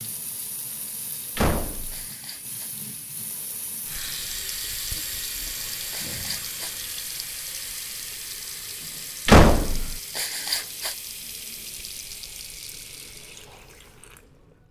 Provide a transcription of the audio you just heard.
(no speech)